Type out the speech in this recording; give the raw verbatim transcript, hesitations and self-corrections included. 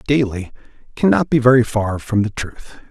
daily cannot be very far from the truth.